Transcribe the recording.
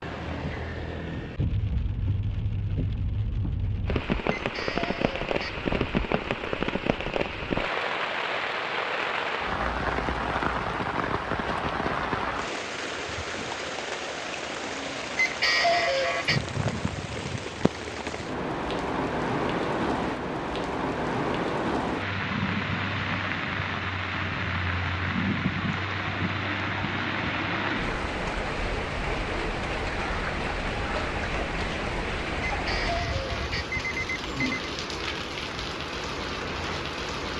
(no speech)